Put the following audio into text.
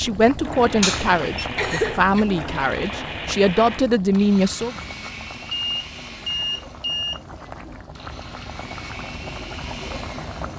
She went to court in the carriage, the family carriage. She adopted the demeanor so...